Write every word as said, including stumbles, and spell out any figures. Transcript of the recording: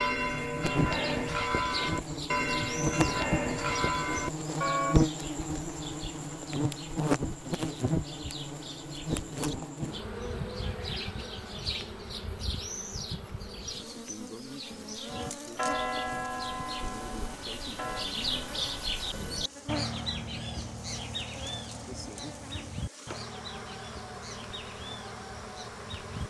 (no speech)